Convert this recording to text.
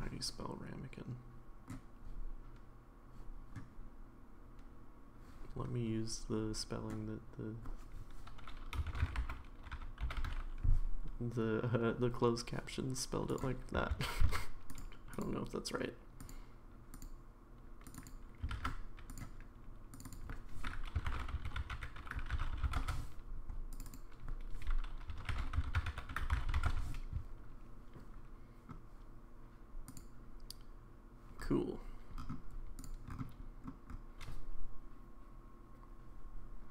How do you spell ramekin? Let me use the spelling that the closed captions spelled it like that. I don't know if that's right. Cool.